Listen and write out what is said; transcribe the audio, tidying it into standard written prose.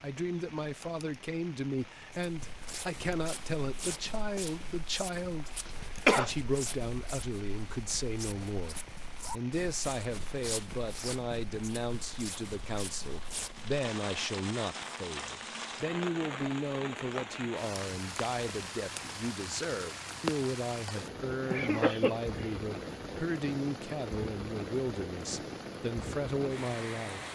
I dreamed that my father came to me, and I cannot tell it. The child. And she broke down utterly and could say no more. In this I have failed, but when I denounce you to the council, then I shall not fail. Then you will be known for what you are and die the death you deserve. Here would I have earned my livelihood, herding cattle in the wilderness, than fret away my life